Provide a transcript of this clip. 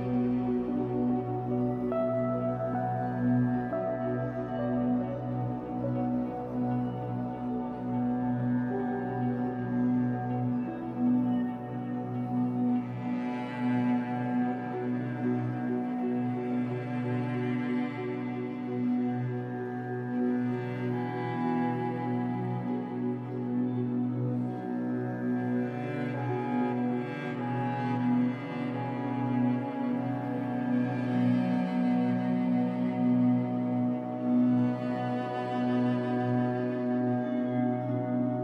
(no speech)